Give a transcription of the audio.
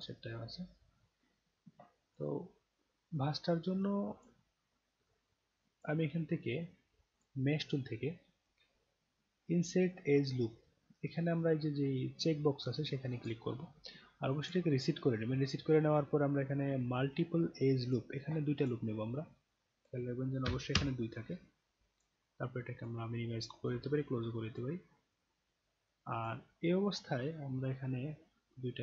সেটাই আছে। তো ভাঁজটার জন্য আমি এখান থেকে মেশ টুল থেকে ইনসার্ট এজ লুপ, এখানে আমরা এই যে চেক বক্স আছে সেখানে ক্লিক করব, আর অবশ্যই এটাকে রিসেট করে নেবেন। রিসেট করে নেওয়ার পর আমরা এখানে মাল্টিপল এজ লুপ, এখানে দুইটা লুপ নেব আমরা, খেয়াল রাখবেন যেন অবশ্যই এখানে 2 থাকে। তারপর এটাকে আমরা মিনিমাইজ করে দিতে পারি, ক্লোজ করে দিতে পারি। আর এই অবস্থায় আমরা এখানে দুইটা